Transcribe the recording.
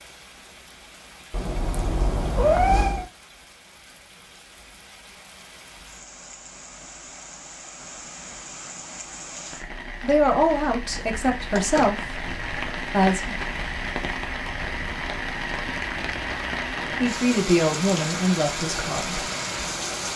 They are all out, except herself, as he greeted the old woman and left his car.